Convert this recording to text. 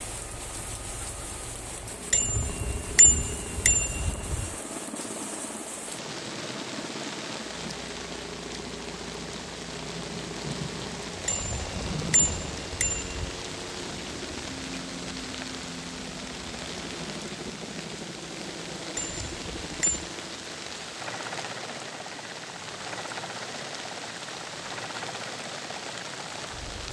(no speech)